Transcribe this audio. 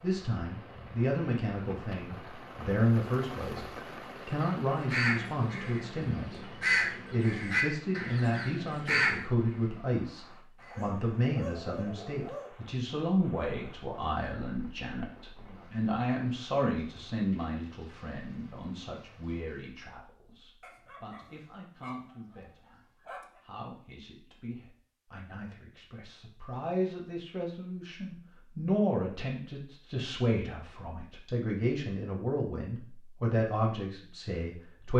This time, the other mechanical thing, there in the first place, cannot rise in response to its stimulus. It is resisted in that these objects are coated with ice. Month of May in a southern state. It is a long way to Ireland, Janet, and I am sorry to send my little friend on such weary travels. But if I can't do better, how is it to be? I neither express surprise at this resolution, nor attempted to dissuade her from it. Segregation in a whirlwind, or that objects, say,